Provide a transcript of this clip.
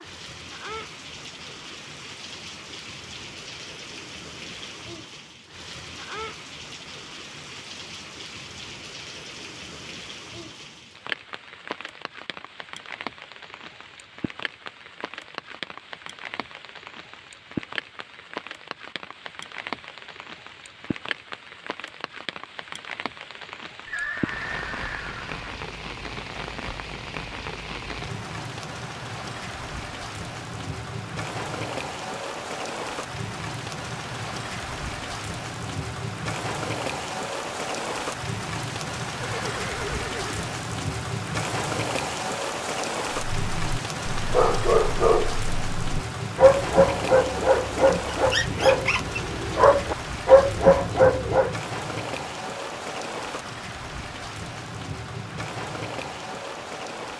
(no speech)